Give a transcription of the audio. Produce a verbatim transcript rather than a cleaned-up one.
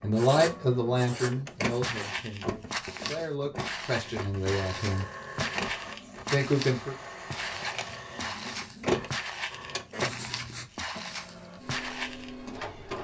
In the light of the lantern Milt had kindled, Claire looked questioningly at him. "Think we can prove..."